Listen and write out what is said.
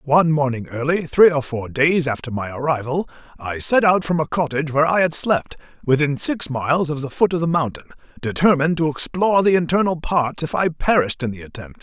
One morning early, 3 or 4 days after my arrival, I set out from a cottage where I had slept, within 6 miles of the foot of the mountain, determined to explore the internal parts if I perished in the attempt.